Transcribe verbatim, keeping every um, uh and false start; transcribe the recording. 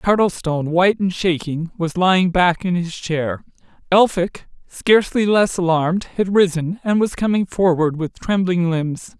Huddlestone, white and shaking, was lying back in his chair. Elphick, scarcely less alarmed, had risen and was coming forward with trembling limbs.